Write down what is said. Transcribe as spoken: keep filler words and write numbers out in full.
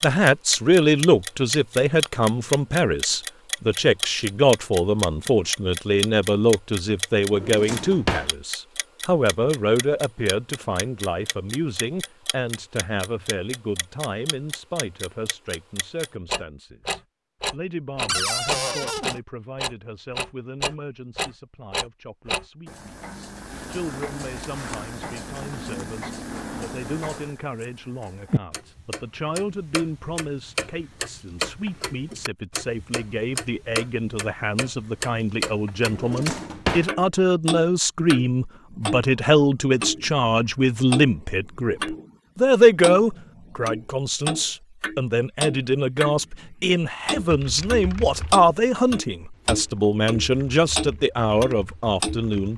The hats really looked as if they had come from Paris. The checks she got for them unfortunately never looked as if they were going to Paris. However, Rhoda appeared to find life amusing and to have a fairly good time in spite of her straitened circumstances. Lady Barbara had thoughtfully provided herself with an emergency supply of chocolate sweetmeats. Children may sometimes be time servers, but they do not encourage long accounts. But the child had been promised cakes and sweetmeats if it safely gave the egg into the hands of the kindly old gentleman. It uttered no scream, but it held to its charge with limpid grip. "There they go!" cried Constance, and then added in a gasp, "In heaven's name, what are they hunting?" Astable Mansion, just at the hour of afternoon